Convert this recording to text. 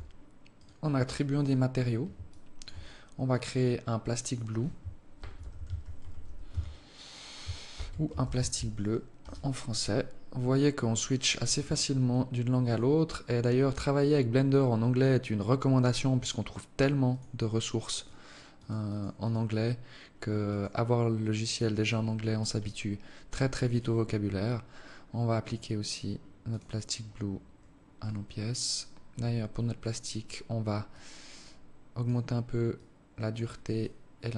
en attribuant des matériaux. On va créer un plastique blue ou un plastique bleu en français. Vous voyez qu'on switch assez facilement d'une langue à l'autre, et d'ailleurs travailler avec Blender en anglais est une recommandation puisqu'on trouve tellement de ressources en anglais que avoir le logiciel déjà en anglais, on s'habitue très vite au vocabulaire. On va appliquer aussi notre plastique blue à nos pièces. D'ailleurs pour notre plastique, on va augmenter un peu la dureté